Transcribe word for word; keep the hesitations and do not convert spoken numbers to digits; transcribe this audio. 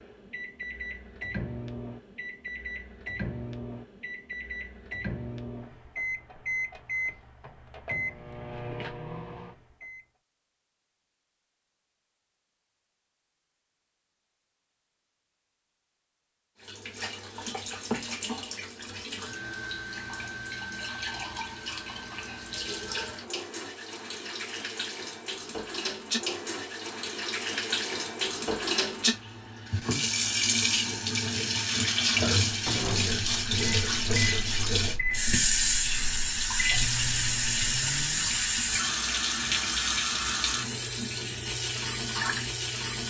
(no speech)